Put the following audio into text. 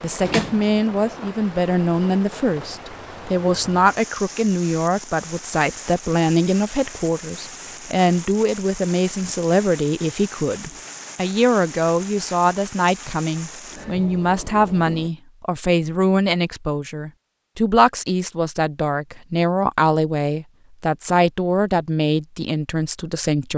The second man was even better known than the first. He was not a crook in New York, but would sidestep Lanigan of headquarters, and do it with amazing celebrity if he could. A year ago you saw this night coming, when you must have money, or face ruin and exposure. 2 blocks east was that dark, narrow alleyway, that side door that made the entrance to the sanctuary.